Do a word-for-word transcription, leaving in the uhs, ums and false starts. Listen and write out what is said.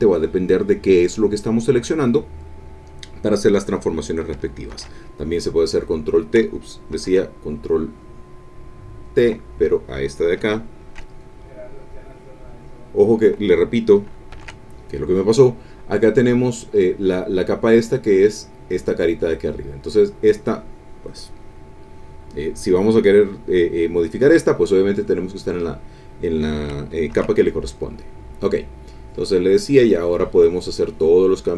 va a depender de qué es lo que estamos seleccionando para hacer las transformaciones respectivas. También se puede hacer control T, ups, decía control T, pero a esta de acá. Ojo que le repito, que es lo que me pasó. Acá tenemos eh, la, la capa esta, que es esta carita de aquí arriba. Entonces esta, pues, eh, si vamos a querer eh, eh, modificar esta, pues obviamente tenemos que estar en la, en la eh, capa que le corresponde. Ok, entonces le decía, y ahora podemos hacer todos los cambios